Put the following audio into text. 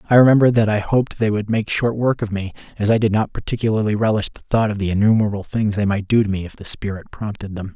I remember that I hoped they would make short work of me, as I did not particularly relish the thought of the innumerable things they might do to me if the spirit prompted them.